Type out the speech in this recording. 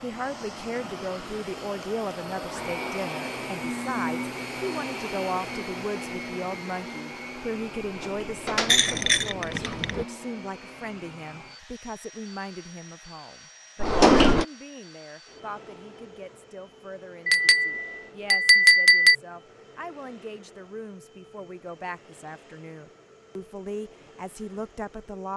He hardly cared to go through the ordeal of another steak dinner, and besides, he wanted to go off to the woods with the old monkey, where he could enjoy the silence of the forest, which seemed like a friend to him because it reminded him of home. But the human being there thought that he could get still further into the sea. Yes, he said to himself, I will engage the rooms before we go back this afternoon. Ruefully, as he looked up at the